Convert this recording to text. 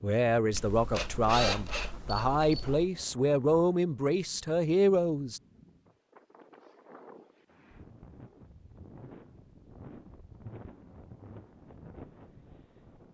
Where is the Rock of Triumph, the high place where Rome embraced her heroes?